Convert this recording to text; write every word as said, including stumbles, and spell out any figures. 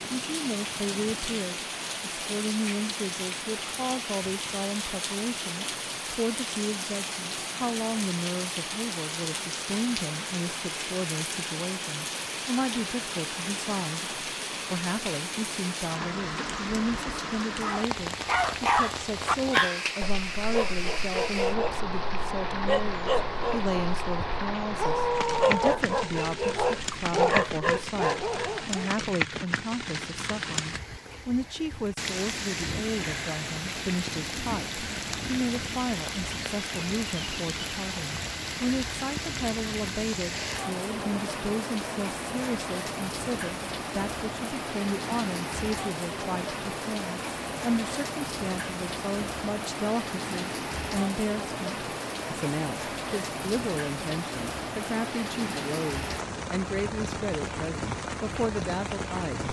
Containers may reappear, escorting the individuals who had caused all these solemn preparations toward the seat of judgment. How long the nerves of Hayward would have sustained him in this extraordinary situation, it might be difficult to decide, for happily he soon found relief. The women suspended their labors, who kept such syllables as unguardedly fell from the lips of the consulting lawyers, who lay in a sort of paralysis, indifferent to the objects which crowded before her sight, and happily unconscious of suffering. When the chief who had solicited the aid of Duncan finished his pipe, he made a final and successful movement toward departing. When the excitement had a little abated, the old man disposed himself seriously to consider that which would become the honor and safety of their flight to France, under circumstances of so much delicacy and embarrassment. This announced his liberal intention. The crafty chief arose and gravely spread his presents before the dazzled eyes